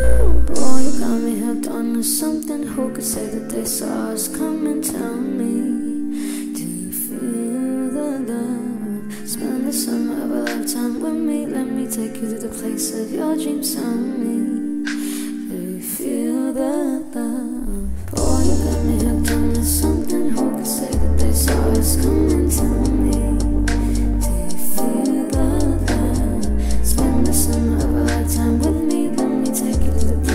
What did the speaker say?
Boy, you got me hooked on something. Who could say that they saw us coming? Tell me, do you feel the love? Spend the summer of a lifetime with me. Let me take you to the place of your dreams. Tell me, do you feel the love? Boy, you got me hooked on something. Who could say that they saw us coming? Tell me, do you feel the love? Spend the summer of a lifetime with me.